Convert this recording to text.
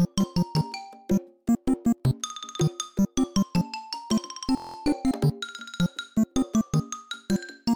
(no speech)